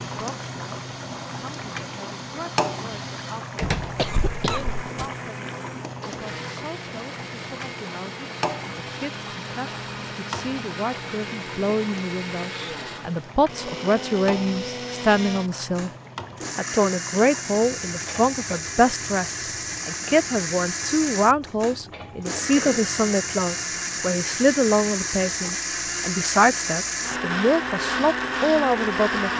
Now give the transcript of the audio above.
See the white curtains blowing in the windows and the pots of red geraniums standing on the sill. Had torn a great hole in the front of her best dress, and Kit had worn 2 round holes in the seat of his Sunday clothes, where he slid along on the pavement, and besides that, the milk was slopped all over the bottom of